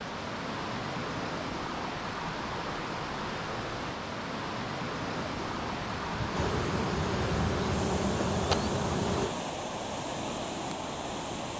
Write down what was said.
(no speech)